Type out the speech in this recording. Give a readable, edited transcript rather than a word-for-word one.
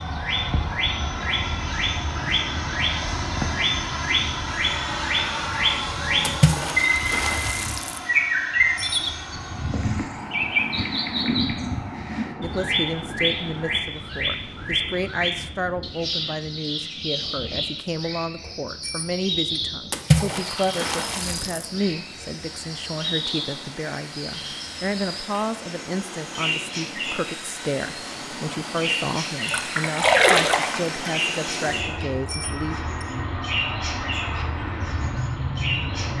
Nicholas Higgins stood in the midst of the floor, his great eyes startled open by the news he had heard as he came along the court from many busy tongues. "Would be clever for coming past me," said Dixon, showing her teeth at the bare idea. There had been a pause of an instant on the steep, crooked stair when she first saw him, and now she tried to still pass his abstracted gaze and to leave him.